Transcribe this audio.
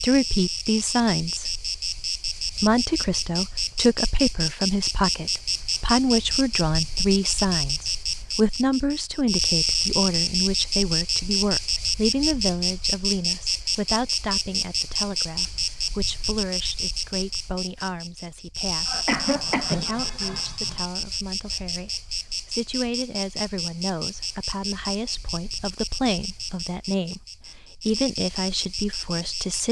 to repeat these signs. Monte Cristo took a paper from his pocket, upon which were drawn 3 signs, with numbers to indicate the order in which they were to be worked. Leaving the village of Linus without stopping at the telegraph, which flourished its great bony arms as he passed, the Count reached the tower of Monteferri, situated, as everyone knows, upon the highest point of the plain of that name. Even if I should be forced to sit